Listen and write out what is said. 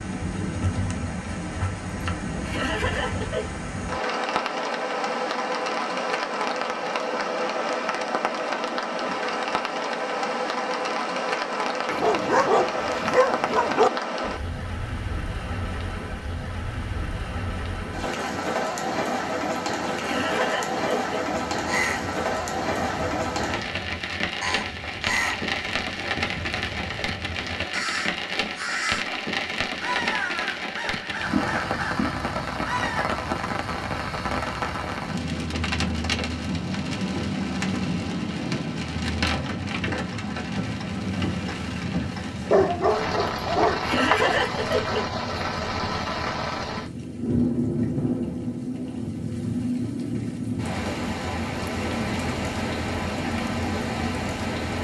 (no speech)